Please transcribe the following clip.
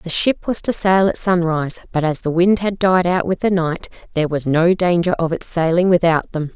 The ship was to sail at sunrise, but as the wind had died out with the night, there was no danger of its sailing without them.